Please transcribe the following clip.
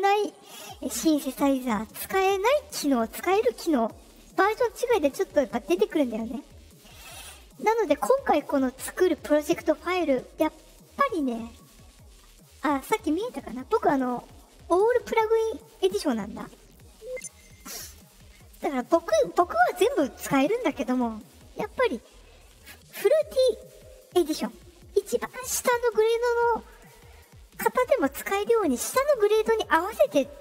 ないシンセサイザー、使えない機能、使える機能、バージョン違いでちょっとやっぱ出てくるんだよね。なので今回この作るプロジェクトファイル、やっぱりね、さっき見えたかな、僕オールプラグインエディションなんだ。だから僕は全部使えるんだけども、やっぱりフルーティーエディション、一番下のグレードの方でも使えるように下のグレードに合わせて